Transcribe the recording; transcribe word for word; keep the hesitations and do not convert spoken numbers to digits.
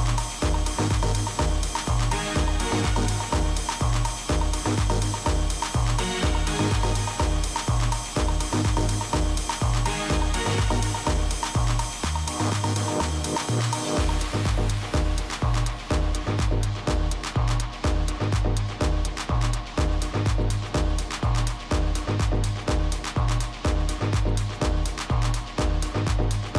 (no speech)